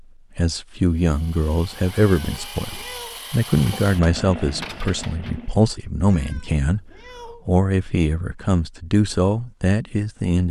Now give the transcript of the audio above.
as few young girls have ever been spoiled. And I couldn't regard myself as personally repulsive. No man can. Or if he ever comes to do so, that is the end